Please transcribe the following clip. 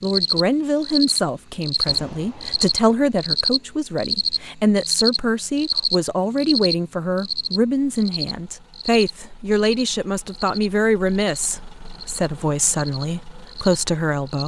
Lord Grenville himself came presently to tell her that her coach was ready, and that Sir Percy was already waiting for her, ribbons in hand. "Faith, your ladyship must have thought me very remiss," said a voice suddenly, close to her elbow.